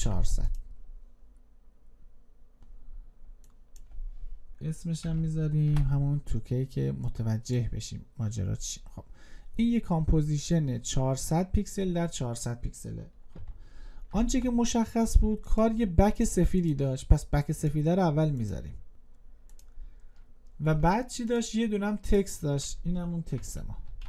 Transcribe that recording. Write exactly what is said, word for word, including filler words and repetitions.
چهارصد. اسمش هم میذاریم همون توکی که متوجه بشیم ماجرا چی. خب این یک کامپوزیشن چهارصد پیکسل در چهارصد پیکسله. آنچه که مشخص بود کار یه بک سفیدی داشت، پس بک سفیده رو اول میذاریم و بعد چی داشت؟ یه دونم تکست داشت، این همون تکست ما.